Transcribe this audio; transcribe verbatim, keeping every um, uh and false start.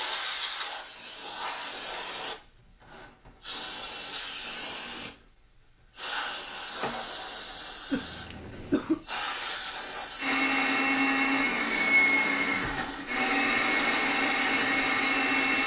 (no speech)